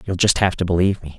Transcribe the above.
You'll just have to believe me.